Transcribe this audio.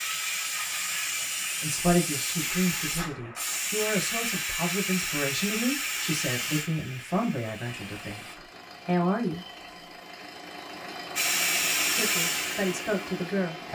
In spite of your supreme stupidity, you are a source of positive inspiration to me, she said, looking at me fondly, I ventured to think. How are you? Quickly, Buddy spoke to the girl.